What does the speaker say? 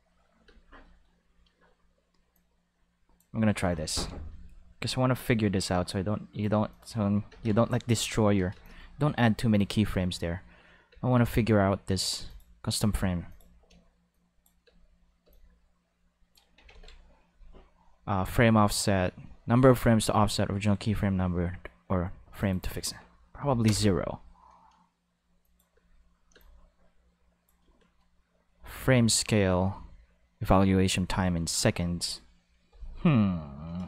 I'm gonna try this because I want to figure this out so you don't like destroy your, don't add too many keyframes there. I want to figure out this custom frame. Frame offset, number of frames to offset original keyframe number, or frame to fix it. Probably 0. Frame scale, evaluation time in seconds.